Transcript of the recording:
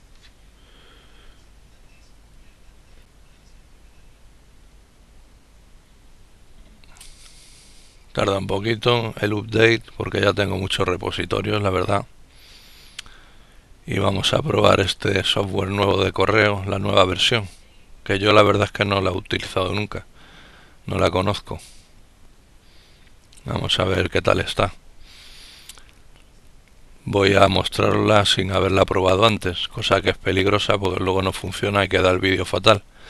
Tarda un poquito el update porque ya tengo muchos repositorios, la verdad. Y vamos a probar este software nuevo de correo, la nueva versión, que yo la verdad es que no la he utilizado nunca, no la conozco. Vamos a ver qué tal está. Voy a mostrarla sin haberla probado antes, cosa que es peligrosa porque luego no funciona y queda el vídeo fatal.